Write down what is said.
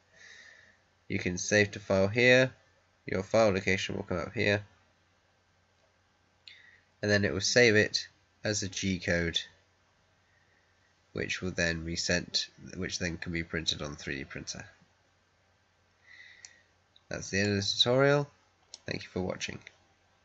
You can save to file here. Your file location will come up here, and then it will save it as a G-code, which will then be sent, which then can be printed on the 3D printer. That's the end of this tutorial. Thank you for watching.